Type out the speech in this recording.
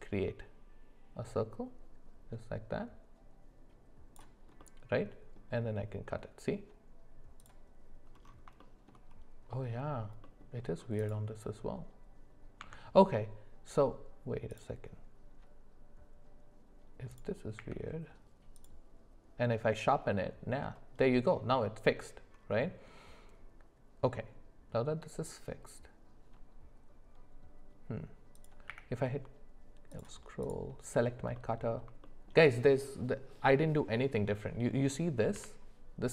create a circle just like that, right? And then I can cut it. See? Oh yeah, it is weird on this as well. Okay, so wait a second. If this is weird, and if I sharpen it, now there you go. Now it's fixed, right? Okay, now that this is fixed, if I hit scroll, select my cutter, guys, I didn't do anything different. You see this